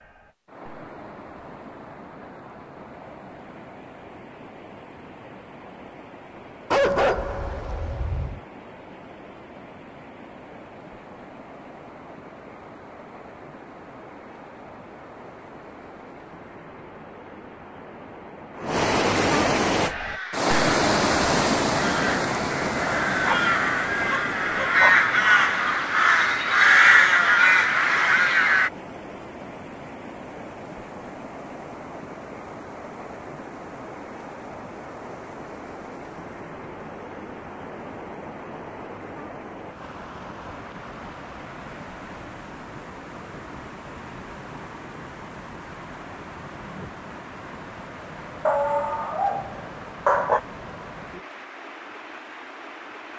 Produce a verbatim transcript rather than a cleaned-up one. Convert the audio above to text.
(no speech)